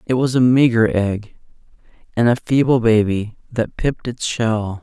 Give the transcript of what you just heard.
It was a meager egg, and a feeble baby that pipped its shell.